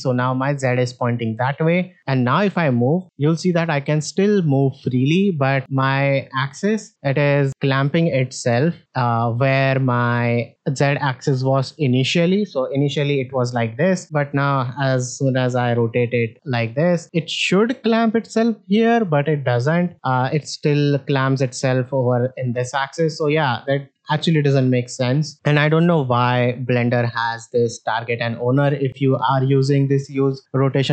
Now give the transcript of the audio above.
So now my Z is pointing that way. And now if I move, you'll see that I can still move freely, but my axis, it is clamping itself where my Z axis was initially. So initially it was like this, but now as soon as I rotate it like this, it should clamp itself here, but it doesn't. It still clamps itself over in this axis. So yeah, that actually doesn't make sense, and I don't know why Blender has this target and owner. If you are using this use rotation